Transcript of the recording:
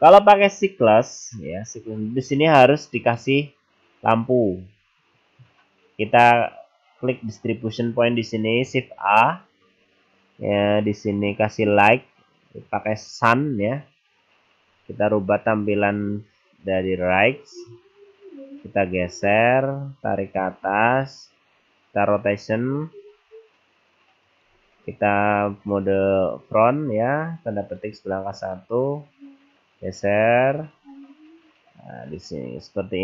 Kalau pakai siklus ya, di sini harus dikasih lampu. Kita klik distribution point di sini, shift A. Ya, di sini kasih light, pakai sun ya. Kita rubah tampilan dari right. Kita geser, tarik ke atas. Kita rotation. Kita mode front ya, tanda petik sebelah angka 1. Geser. Nah, di sini seperti ini.